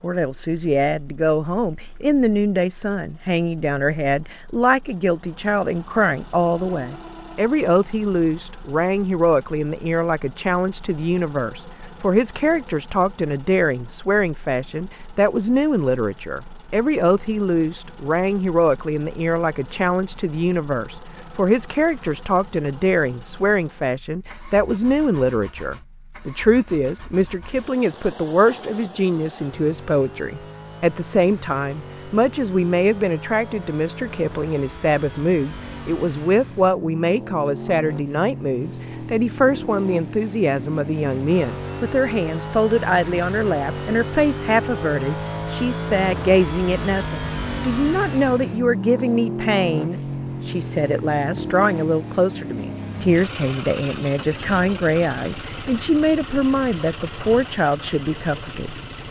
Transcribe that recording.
Poor little Susie had to go home in the noonday sun, hanging down her head like a guilty child and crying all the way. Every oath he loosed rang heroically in the ear like a challenge to the universe, for his characters talked in a daring, swearing fashion that was new in literature. Every oath he loosed rang heroically in the ear like a challenge to the universe, for his characters talked in a daring, swearing fashion that was new in literature. The truth is, Mr. Kipling has put the worst of his genius into his poetry. At the same time, much as we may have been attracted to Mr. Kipling in his Sabbath moods, it was with what we may call his Saturday night moods that he first won the enthusiasm of the young men. With her hands folded idly on her lap and her face half averted, she sat gazing at nothing. "Do you not know that you are giving me pain?" she said at last, drawing a little closer to me. Tears came into Aunt Madge's kind gray eyes, and she made up her mind that the poor child should be comforted.